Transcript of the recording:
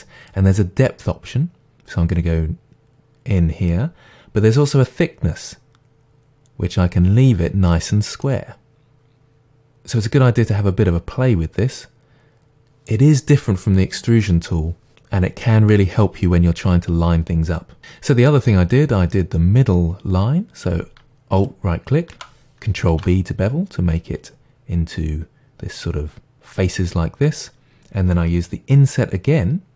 And there's a depth option, so I'm going to go in here, but there's also a thickness, which I can leave it nice and square. So it's a good idea to have a bit of a play with this. It is different from the extrusion tool, and it can really help you when you're trying to line things up. So the other thing I did the middle line, so Alt right click, Control B to bevel to make it into this sort of faces like this, and then I use the inset again